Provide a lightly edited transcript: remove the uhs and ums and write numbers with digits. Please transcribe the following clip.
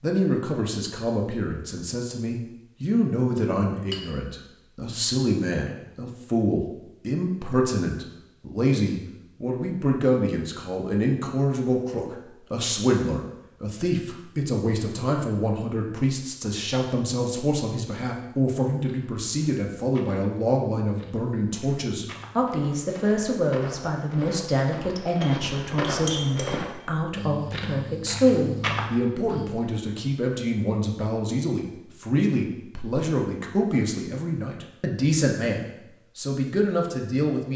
Then he recovers his calm appearance and says to me, "You know that I'm ignorant, a silly man, a fool, impertinent, lazy, what we Burgundians call an incorrigible crook, a swindler, a thief. It's a waste of time for 100 priests to shout themselves hoarse on his behalf, or for him to be preceded and followed by a long line of burning torches." Of these, the first arose by the most delicate and natural transition out of the perfect storm. The important point is to keep emptying one's bowels easily, freely, pleasurably, copiously every night. A decent man, so be good enough to deal with me